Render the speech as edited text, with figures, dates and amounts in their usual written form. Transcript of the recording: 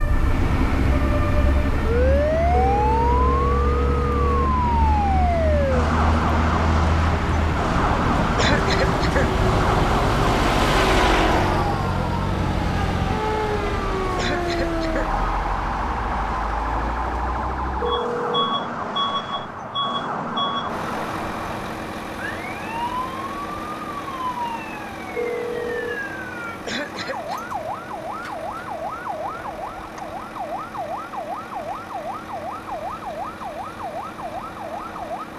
(no speech)